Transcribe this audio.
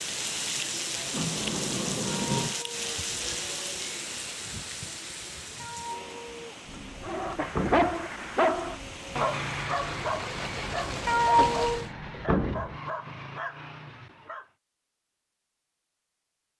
(no speech)